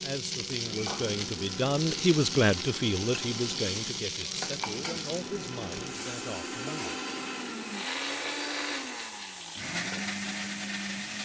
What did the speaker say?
As the thing was going to be done, he was glad to feel that he was going to get it settled and off his mind that afternoon.